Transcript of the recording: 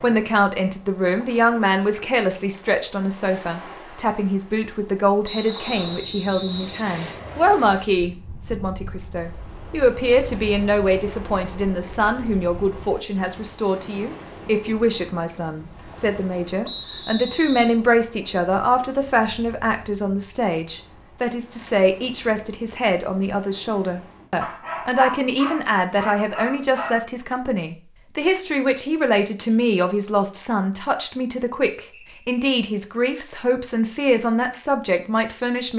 When the Count entered the room, the young man was carelessly stretched on a sofa, tapping his boot with the gold-headed cane which he held in his hand. "Well, Marquis," said Monte Cristo, "you appear to be in no way disappointed in the son whom your good fortune has restored to you." "If you wish it, my son," said the Major, and the two men embraced each other after the fashion of actors on the stage. That is to say, each rested his head on the other's shoulder. "And I can even add that I have only just left his company." The history which he related to me of his lost son touched me to the quick. Indeed, his griefs, hopes, and fears on that subject might furnish